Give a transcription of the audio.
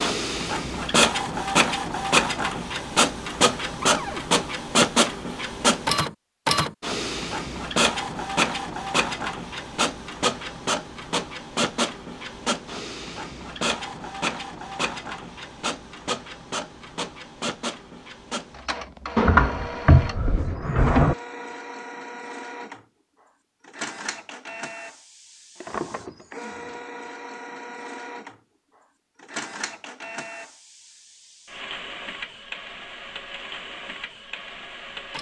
(no speech)